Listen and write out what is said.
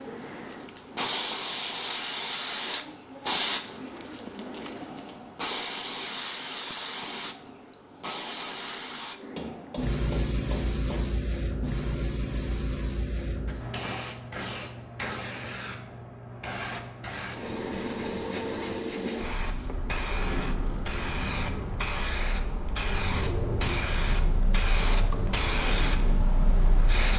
(no speech)